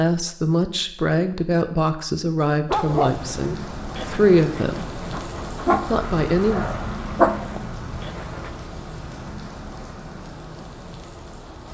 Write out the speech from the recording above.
As the much-bragged about boxes arrived from Leipzig, 3 of them, not by any